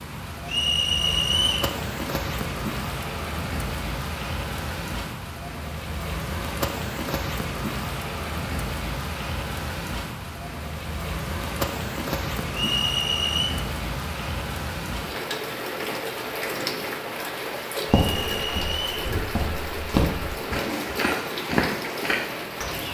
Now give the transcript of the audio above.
(no speech)